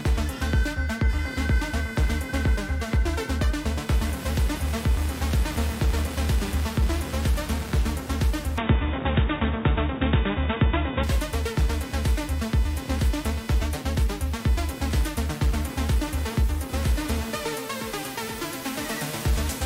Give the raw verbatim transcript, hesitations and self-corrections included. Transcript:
(no speech)